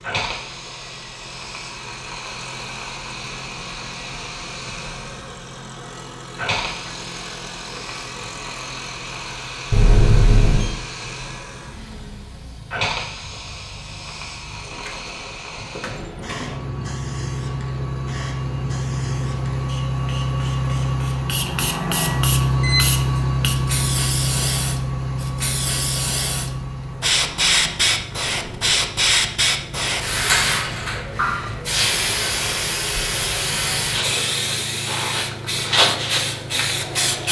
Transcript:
(no speech)